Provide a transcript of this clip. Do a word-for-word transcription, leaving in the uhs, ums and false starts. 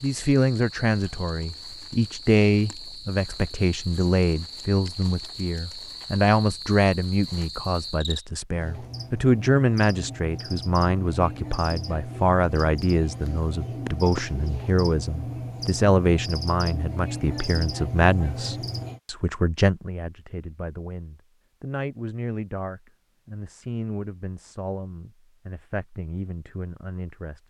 These feelings are transitory. Each day of expectation delayed fills them with fear, and I almost dread a mutiny caused by this despair. But to a German magistrate whose mind was occupied by far other ideas than those of devotion and heroism, this elevation of mine had much the appearance of madness, which were gently agitated by the wind. The night was nearly dark, and the scene would have been solemn and affecting even to an uninterested